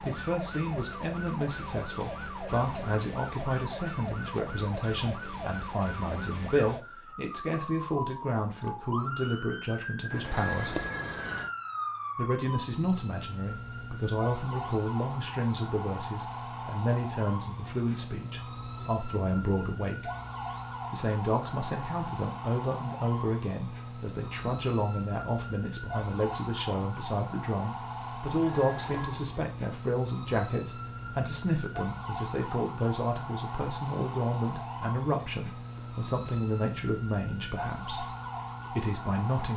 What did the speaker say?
its first scene was eminently successful, but as it occupied a second in its representation and 5 lines in the bill, it scarcely afforded ground for a cool and deliberate judgment of his powers. The readiness is not imaginary, because I often recall long strings of the verses and many turns of the fluent speech after I am broad awake. The same dogs must encounter them over and over again as they trudge along in their off minutes behind the legs of the show and beside the drum, but all dogs seem to suspect their frills and jackets and to sniff at them as if they thought those articles of personal adornment an eruption, or something in the nature of mange perhaps. It is by not